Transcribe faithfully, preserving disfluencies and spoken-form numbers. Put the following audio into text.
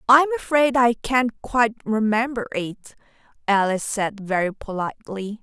I'm afraid I can't quite remember it, Alice said very politely.